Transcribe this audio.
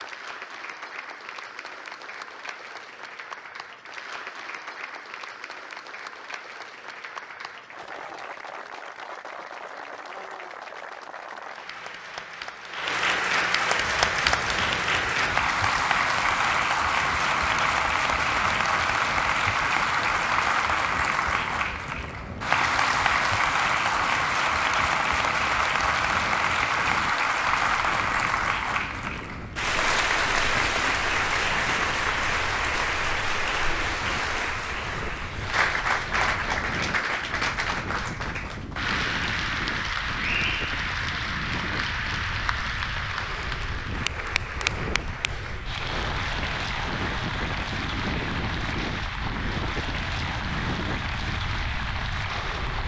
(no speech)